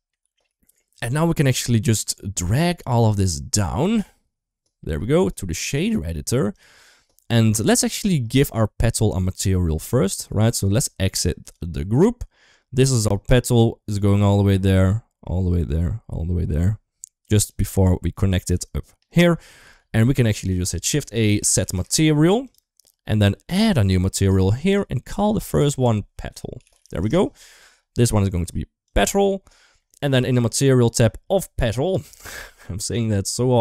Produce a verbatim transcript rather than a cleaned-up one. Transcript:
And now we can actually just drag all of this down. There we go, to the shader editor. And let's actually give our petal a material first, right? So let's exit the group. This is our petal, is going all the way there, all the way there, all the way there, just before we connect it up here. And we can actually just hit Shift A, set material, and then add a new material here and call the first one petal. There we go. This one is going to be petal. And then in the material tab of petal, I'm saying that so often.